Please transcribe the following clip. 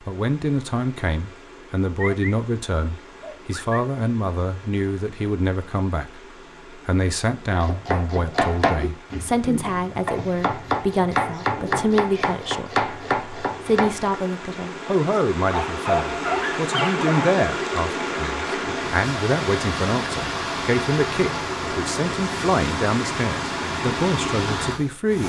But when dinner time came, and the boy did not return, his father and mother knew that he would never come back, and they sat down and wept all day. The sentence had, as it were, begun itself, but timidly cut it short. Sidney stopped and looked at her. "Ho, ho, my little fellow, what are you doing there?" asked Alice, and, without waiting for an answer, gave him a kick, which sent him flying down the stairs. The boy struggled to be free.